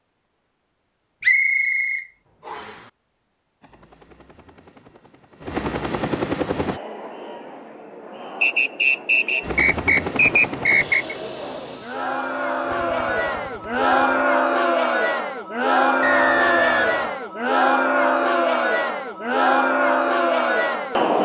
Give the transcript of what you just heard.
(no speech)